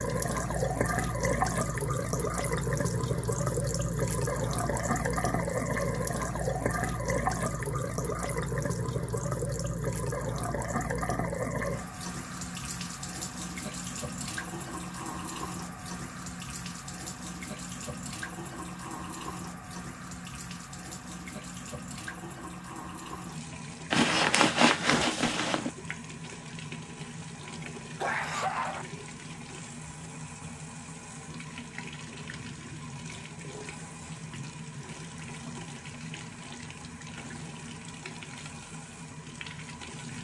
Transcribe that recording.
(no speech)